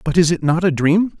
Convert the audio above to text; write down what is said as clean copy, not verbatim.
But is it not a dream?